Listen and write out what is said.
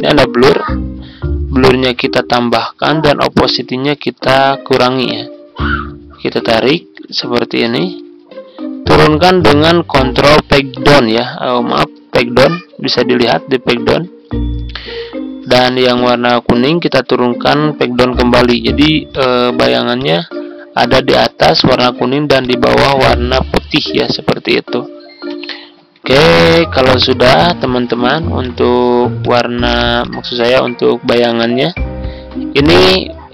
Ini ada blur. Blurnya kita tambahkan dan opacity-nya kita kurangi ya. Kita tarik seperti ini. Turunkan dengan kontrol peg down ya. Peg down, bisa dilihat di peg down. Dan yang warna kuning kita turunkan peg down kembali. Jadi bayangannya ada di atas warna kuning dan di bawah warna putih ya, seperti itu. Oke, kalau sudah teman-teman untuk warna, maksud saya untuk bayangannya, ini